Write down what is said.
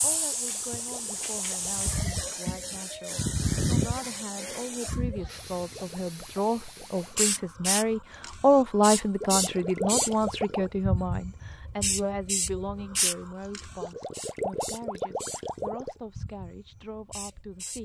All that was going on before her now seemed quite natural. On the other hand, all her previous thoughts of her betrothed, of Princess Mary, or of life in the country did not once recur to her mind, and were as if belonging to a remote past. With carriages, the Rostovs' carriage drove up to the sea.